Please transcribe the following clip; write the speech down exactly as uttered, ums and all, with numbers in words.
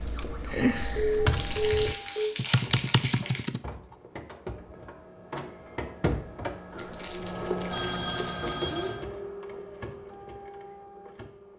(no speech)